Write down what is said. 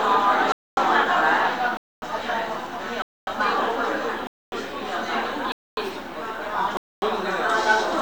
(no speech)